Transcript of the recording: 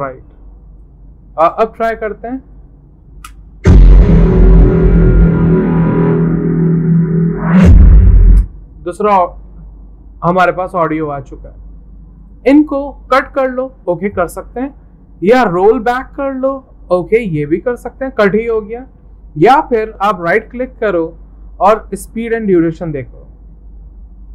Right. अब try करते हैं। दूसरा हमारे पास ऑडियो आ चुका है। इनको कट कर लो, ओके कर सकते हैं, या रोल बैक कर लो, ओके ये भी कर सकते हैं, कट ही हो गया। या फिर आप राइट क्लिक करो और स्पीड एंड ड्यूरेशन देखो।